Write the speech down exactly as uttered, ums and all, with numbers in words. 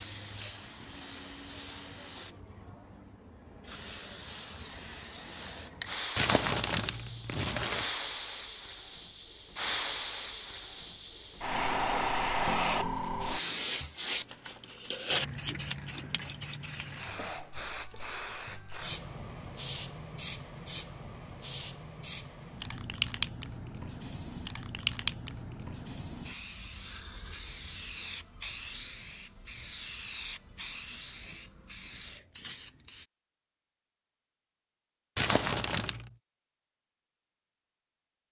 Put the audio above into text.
(no speech)